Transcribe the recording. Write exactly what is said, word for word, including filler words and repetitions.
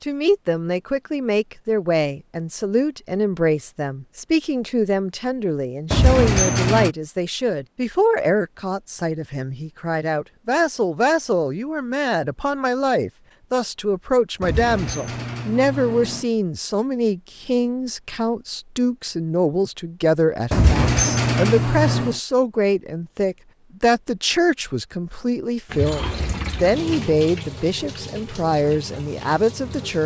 To meet them they quickly make their way, and salute and embrace them, speaking to them tenderly and showing their delight as they should. Before Eric caught sight of him he cried out, "Vassal, vassal, you are mad, upon my life, thus to approach my damsel. Never were seen so many kings, counts, dukes, and nobles together at once." And the press was so great and thick that the church was completely filled. Then he bade the bishops and priors and the abbots of the church